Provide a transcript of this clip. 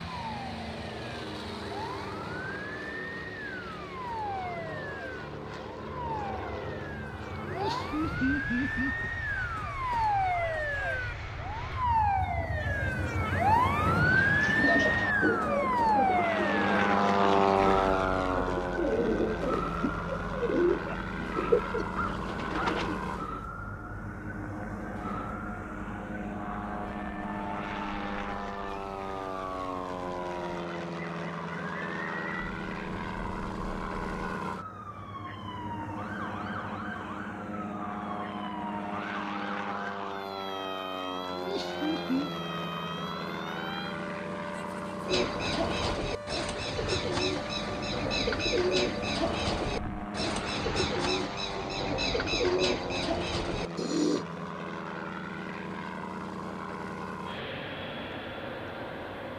(no speech)